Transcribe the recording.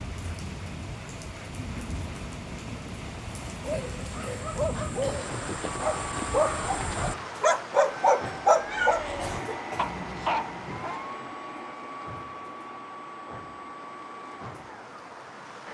(no speech)